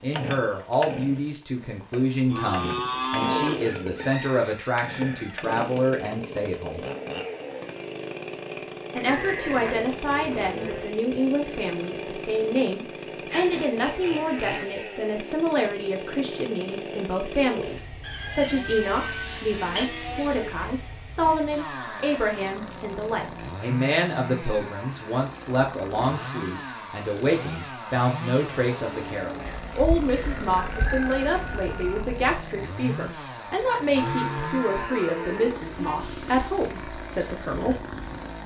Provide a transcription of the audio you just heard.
In her, all beauties to conclusion come, and she is the center of attraction to traveler and stay-at-home. An effort to identify them with the New England family of the same name ended in nothing more definite than a similarity of Christian names in both families, such as Enoch, Levi, Mordecai, Solomon, Abraham, and the like. A man of the Pilgrims once slept a long sleep, and awaking, found no trace of the caravan. Old Mrs. Mock has been laid up lately with a gastric fever, and that may keep 2 or 3 of the Misses Mock at home, said the Colonel.